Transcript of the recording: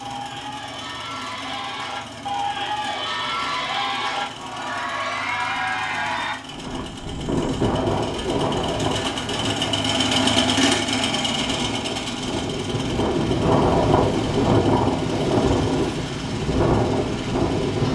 (no speech)